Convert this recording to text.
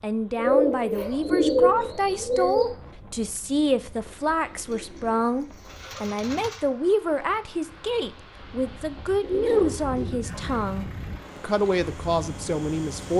and down by the weaver's croft I stole, to see if the flax were sprung. And I met the weaver at his gate, with the good news on his tongue. Cut away the cause of so many misfortunes.